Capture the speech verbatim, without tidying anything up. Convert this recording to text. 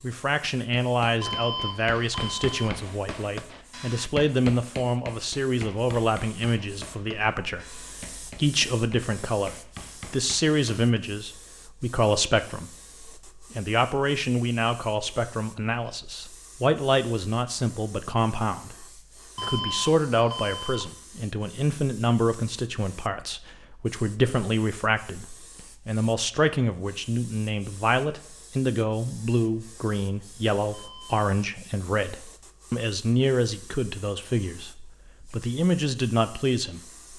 Refraction analyzed out the various constituents of white light and displayed them in the form of a series of overlapping images for the aperture, each of a different color. This series of images we call a spectrum, and the operation we now call spectrum analysis. White light was not simple but compound. It could be sorted out by a prism into an infinite number of constituent parts, which were differently refracted, and the most striking of which Newton named violet, indigo, blue, green, yellow, orange, and red, as near as he could to those figures. But the images did not please him,